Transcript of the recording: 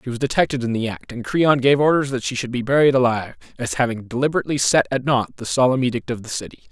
He was detected in the act, and Creon gave orders that she should be buried alive, as having deliberately set at naught the solemn edict of the city.